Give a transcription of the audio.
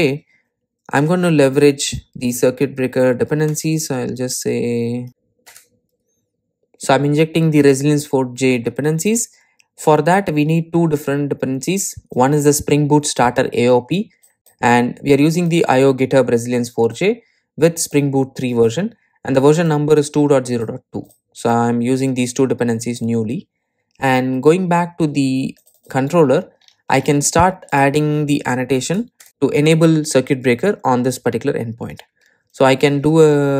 I'm going to leverage the circuit breaker dependencies. So I'll just say, so I'm injecting the Resilience4j dependencies. For that, we need two different dependencies. One is the Spring Boot Starter AOP, and we are using the IO GitHub Resilience4j with Spring Boot 3 version, and the version number is 2.0.2. So I'm using these two dependencies newly. And going back to the controller, I can start adding the annotation to enable circuit breaker on this particular endpoint. So I can do a